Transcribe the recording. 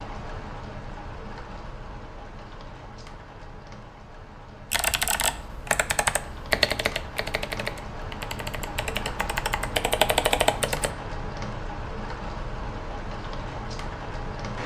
(no speech)